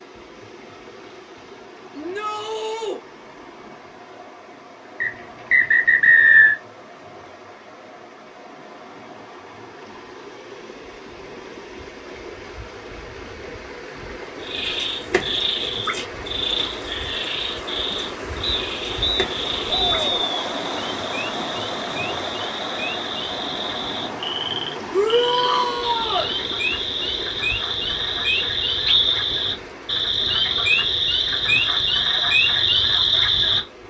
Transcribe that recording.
No!